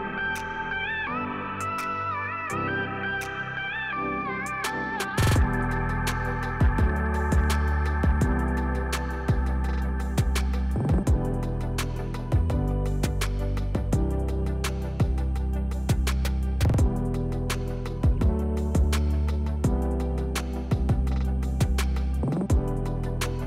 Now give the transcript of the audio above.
(no speech)